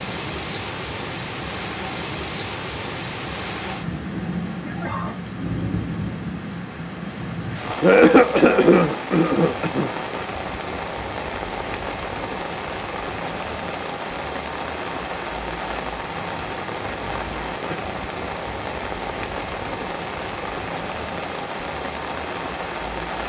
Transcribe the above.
(no speech)